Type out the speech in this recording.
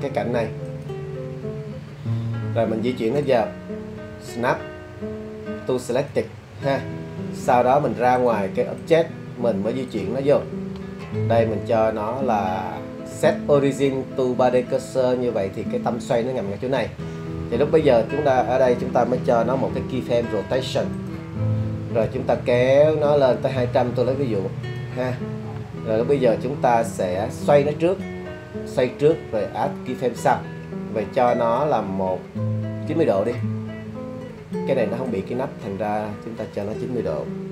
cái cạnh này. Rồi mình di chuyển nó vào Snap to Selected ha. Sau đó mình ra ngoài cái object, mình mới di chuyển nó vô. Đây mình cho nó là Set Origin to Body Cursor, như vậy thì cái tâm xoay nó nằm ở chỗ này. Thì lúc bây giờ chúng ta ở đây chúng ta mới cho nó một cái keyframe rotation. Rồi chúng ta kéo nó lên tới 200, tôi lấy ví dụ ha. Rồi lúc bây giờ chúng ta sẽ xoay nó trước, xoay trước rồi add keyframe sau. Vậy cho nó là 90 độ đi. Cái này nó không bị cái nắp, thành ra chúng ta cho nó 90 độ.